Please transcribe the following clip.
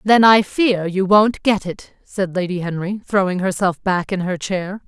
"Then I fear you won't get it," said Lady Henry, throwing herself back in her chair.